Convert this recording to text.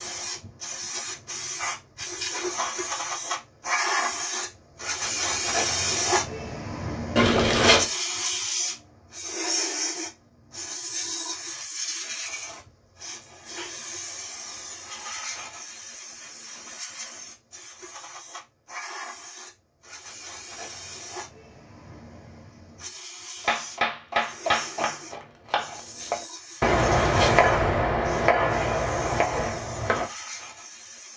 (no speech)